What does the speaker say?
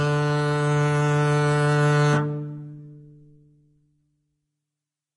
(no speech)